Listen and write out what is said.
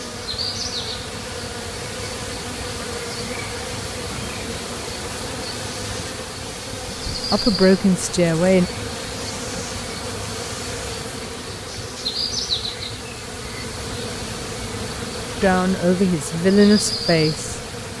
Up a broken stairway and down over his villainous face.